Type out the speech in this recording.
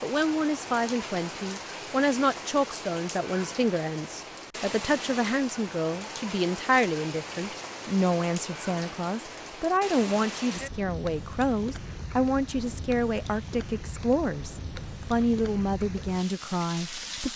But when one is 5 and 20, one has not chalkstones at one's finger ends. At the touch of a handsome girl, she'd be entirely indifferent. No, answered Santa Claus, but I don't want you to scare away crows. I want you to scare away Arctic explorers. Funny little Mother began to cry. The